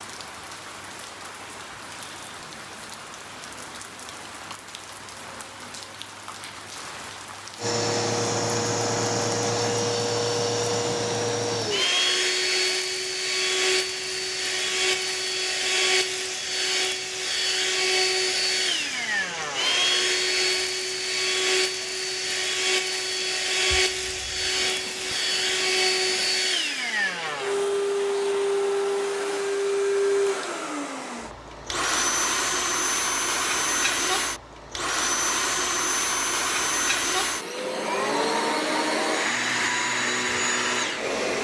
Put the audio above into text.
(no speech)